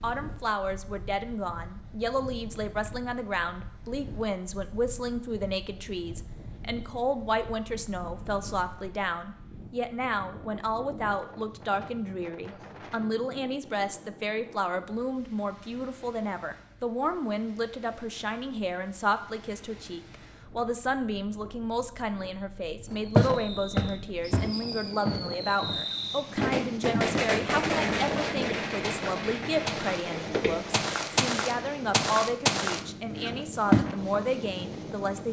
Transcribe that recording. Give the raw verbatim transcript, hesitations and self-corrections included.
Autumn flowers were dead and gone, yellow leaves lay rustling on the ground, bleak winds went whistling through the naked trees, and cold white winter snow fell softly down. Yet now, when all without looked dark and dreary, on little Annie's breast the fairy flower bloomed more beautiful than ever. The warm wind lifted up her shining hair and softly kissed her cheek, while the sunbeams, looking most kindly in her face, made little rainbows in her tears and lingered lovingly about her. "Oh, kind and generous fairy, how can I ever thank you for this lovely gift?" cried Annie and the Books, soon gathering up all they could reach, and Annie saw that the more they gained, the less they